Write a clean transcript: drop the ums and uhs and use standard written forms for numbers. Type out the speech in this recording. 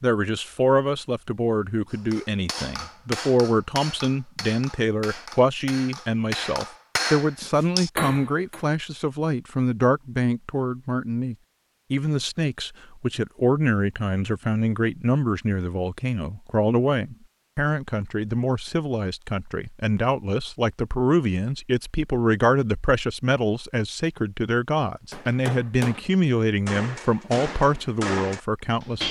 There were just 4 of us left aboard who could do anything. The 4 were Thompson, Dan Taylor, Huashi, and myself. There would suddenly come great flashes of light from the dark bank toward Martinique. Even the snakes, which at ordinary times are found in great numbers near the volcano, crawled away. Parent country, the more civilized country, and doubtless, like the Peruvians, its people regarded the precious metals as sacred to their gods, and they had been accumulating them from all parts of the world for countless